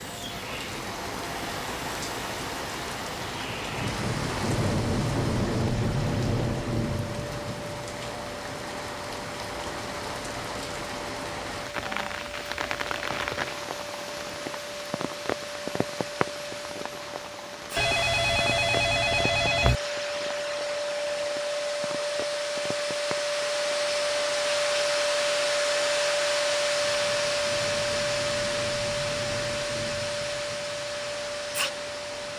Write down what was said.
(no speech)